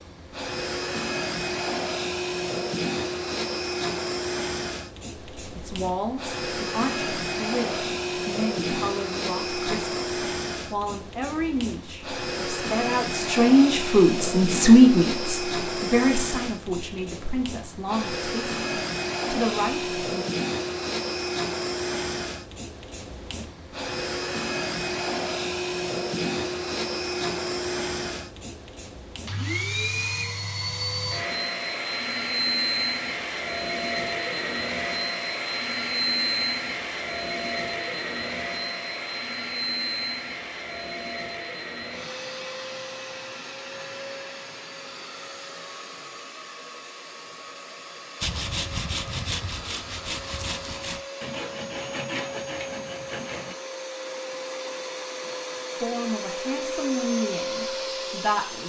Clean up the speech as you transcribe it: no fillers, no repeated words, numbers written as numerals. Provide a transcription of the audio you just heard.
Its walls and arches are rich in many-colored rock crystals, while in every niche are set out strange fruits and sweetmeats, the very sight of which made the princess long to taste them. To the right form of a handsome young man, that